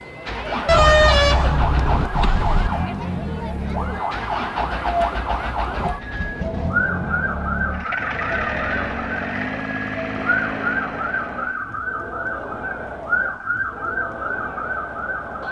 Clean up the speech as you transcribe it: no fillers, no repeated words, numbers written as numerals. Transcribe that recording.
(no speech)